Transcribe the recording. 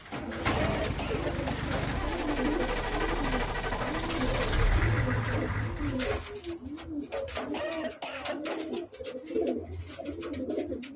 (no speech)